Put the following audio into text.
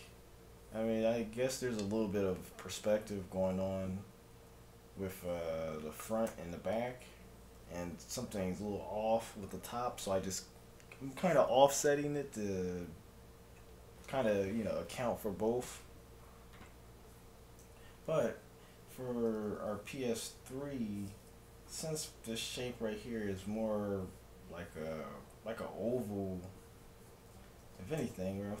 I mean, I guess there's a little bit of perspective going on with the front and the back, and something's a little off with the top, so I'm kind of offsetting it to kind of, you know, account for both. But for our PS3, since this shape right here is more like a oval, if anything, or